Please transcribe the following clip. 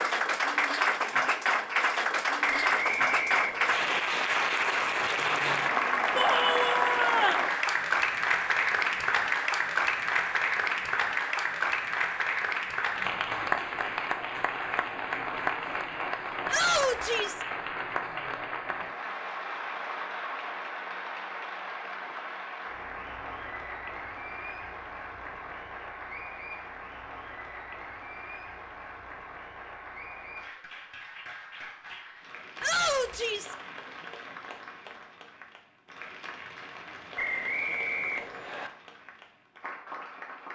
Oh, jeez. Oh, jeez.